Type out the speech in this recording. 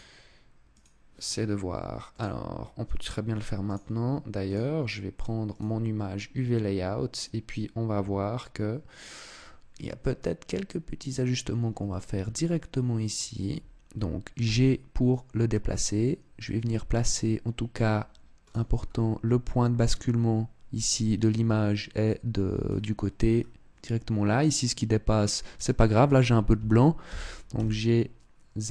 c'est de voir. Alors, on peut très bien le faire maintenant. D'ailleurs, je vais prendre mon image UV Layout et puis on va voir que il y a peut-être quelques petits ajustements qu'on va faire directement ici. Donc, G pour le déplacer. Je vais venir placer, en tout cas, important, le point de basculement ici de l'image est du côté directement là. Ici, ce qui dépasse, c'est pas grave. Là, j'ai un peu de blanc. Donc, j'ai